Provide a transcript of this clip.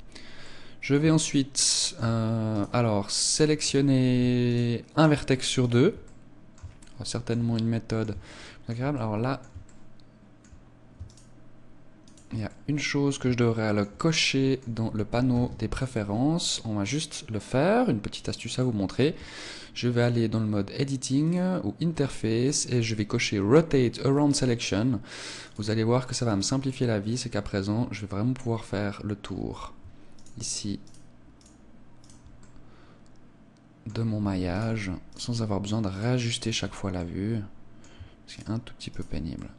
Je vais ensuite sélectionner un vertex sur 2. Certainement une méthode agréable. Alors là, il y a une chose que je devrais aller cocher dans le panneau des préférences. On va juste le faire, une petite astuce à vous montrer. Je vais aller dans le mode Editing ou Interface et je vais cocher Rotate Around Selection. Vous allez voir que ça va me simplifier la vie, c'est qu'à présent, je vais vraiment pouvoir faire le tour ici de mon maillage sans avoir besoin de réajuster chaque fois la vue. C'est un tout petit peu pénible.